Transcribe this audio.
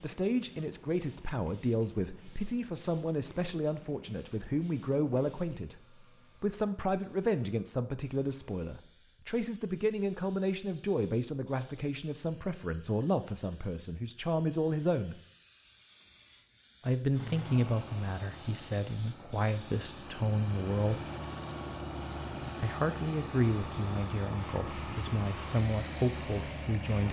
The stage in its greatest power deals with pity for someone especially unfortunate with whom we grow well acquainted, with some private revenge against some particular despoiler, traces the beginning and culmination of joy based on the gratification of some preference or love for some person whose charm is all his own. "I have been thinking about the matter," he said in the quietest tone in the world. "I heartily agree with you, my dear uncle," was my somewhat hopeful rejoinder.